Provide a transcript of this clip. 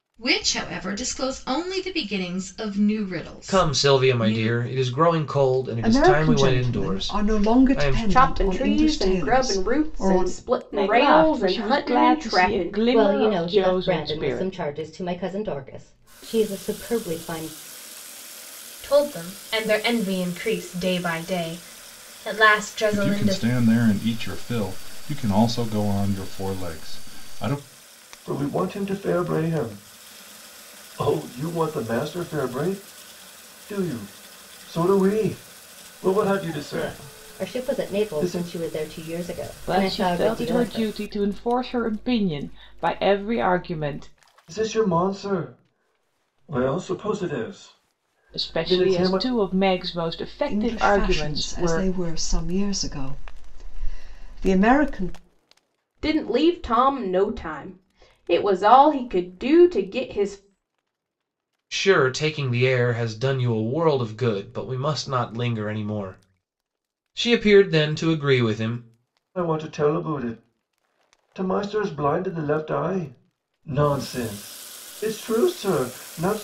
which, however, disclose only the beginnings of new riddles. Come, Sylvia, my dear. It is growing cold, and it is time we went indoors. Are no longer dependent chopping trees and grubbing roots and splitting rails and hunting and trapping. Well, you know, he left Brandon with some charges to my cousin Dorcas. She is a superbly fine... Told them, and their envy increased day by day. At last, Dresalinda... If you can stand there and eat your fill, you can also go on your 4 legs. I don't... But we want him to Fairbrae him. Oh, you want the Master Fairbrae? Do you? So do we. Well, what have you to say? Our ship was at Naples when she was there 2 years ago. But she felt it her duty to enforce her opinion by every argument. Is this your monster? Well, suppose it is. Especially as 2 of Meg's most effective arguments were... as they were some years ago. The American... didn't leave Tom no time. It was all he could do to get his... Sure, taking the air has done you a world of good, but we must not linger any more. She appeared then to agree with him. I want to tell about it. The master is blind in the left eye. Nonsense. It's true, sir. Not